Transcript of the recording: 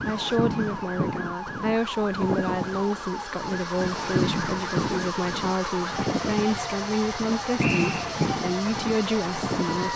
I assured him of my regard. I assured him that I had long since got rid of all the foolish prejudices of my childhood, the brain struggling with men's destiny. Say you to your Jewess, and I will